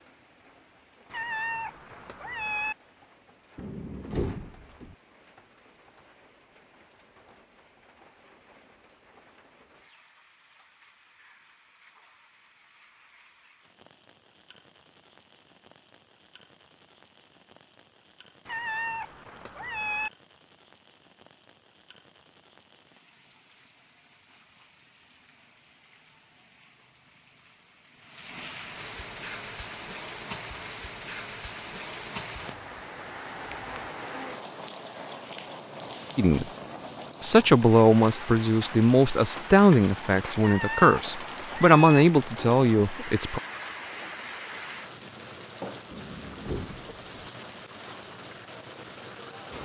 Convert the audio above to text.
Such a blow must produce the most astounding effects when it occurs, but I'm unable to tell you its